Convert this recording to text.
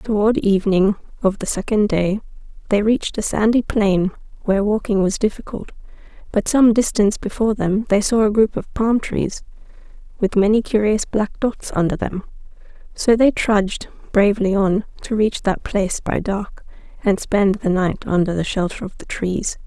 Toward evening of the second day, they reached a sandy plain where walking was difficult, but some distance before them they saw a group of palm trees, with many curious black dots under them. So they trudged bravely on to reach that place by dark, and spend the night under the shelter of the trees.